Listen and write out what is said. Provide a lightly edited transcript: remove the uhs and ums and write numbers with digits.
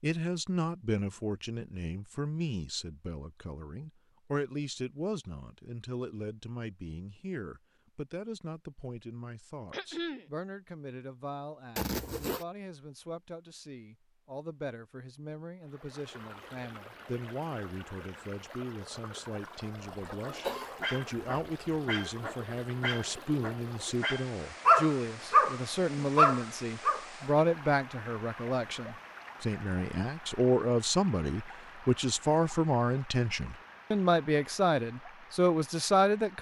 "It has not been a fortunate name for me," said Bella, coloring. "Or at least it was not, until it led to my being here. But that is not the point in my thoughts." Bernard committed a vile act. His body has been swept out to sea, all the better for his memory and the position of the family. "Then why," retorted Fledgeby with some slight tinge of a blush, "don't you out with your reason for having your spoon in the soup at all?" Julius, with a certain malignancy, brought it back to her recollection. "St. Mary Axe, or of somebody, which is far from our intention." Might be excited, so it was decided that